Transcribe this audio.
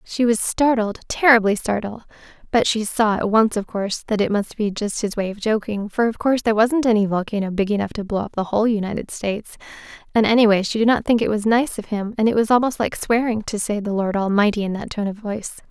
She was startled, terribly startled, but she saw at once, of course, that it must be just his way of joking, for of course there wasn't any volcano big enough to blow up the whole United States. And anyway, she did not think it was nice of him, and it was almost like swearing to say the Lord Almighty in that tone of voice.